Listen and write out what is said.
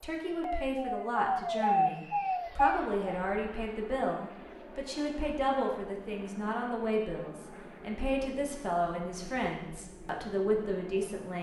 Turkey would pay for the lot to Germany, probably had already paid the bill, but she would pay double for the things not on the way bills, and pay to this fellow and his friends, up to the width of a decent lane.